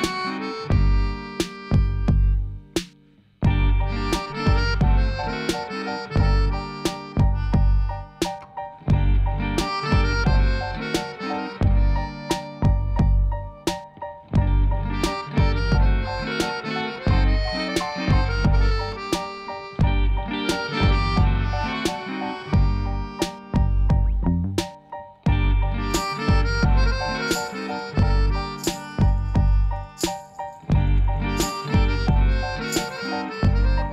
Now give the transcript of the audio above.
(no speech)